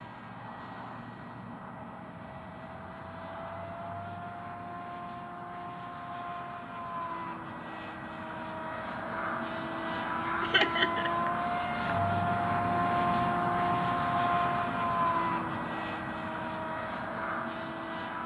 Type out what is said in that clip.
(no speech)